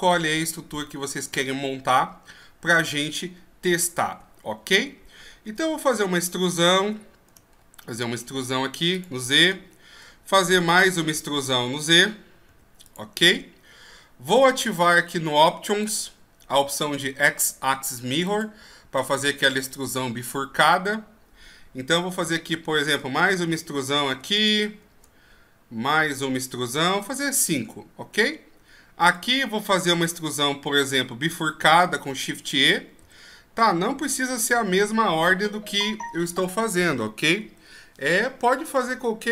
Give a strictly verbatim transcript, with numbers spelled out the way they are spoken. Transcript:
qual é a estrutura que vocês querem montar para a gente testar, ok? Então, eu vou fazer uma extrusão, fazer uma extrusão aqui no Z, fazer mais uma extrusão no Z, ok? Vou ativar aqui no Options a opção de X-Axis Mirror para fazer aquela extrusão bifurcada. Então, eu vou fazer aqui, por exemplo, mais uma extrusão aqui, mais uma extrusão, vou fazer cinco, ok? Aqui eu vou fazer uma extrusão, por exemplo, bifurcada com Shift E. Tá, não precisa ser a mesma ordem do que eu estou fazendo, ok? É, pode fazer qualquer